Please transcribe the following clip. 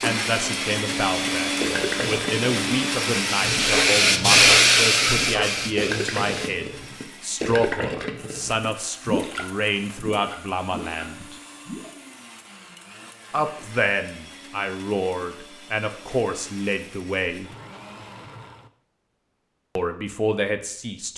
And thus it came about that, within a week of the night that old Mama first put the idea into my head, Strawkhorn, son of Strok, reigned throughout Blamaland. Up then, I roared, and of course led the way. Before they had ceased